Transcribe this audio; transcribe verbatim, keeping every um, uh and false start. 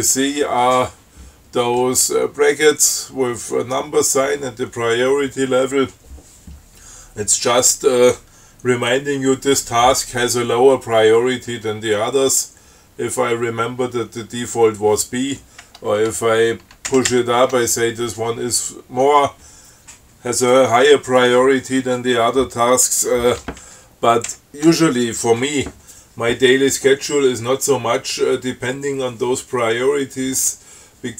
See are those uh, brackets with a number sign and the priority level. It's just uh, reminding you this task has a lower priority than the others. If I remember that the default was B, or if I push it up, I say this one is more, has a higher priority than the other tasks. Uh, but usually for me, my daily schedule is not so much uh, depending on those priorities,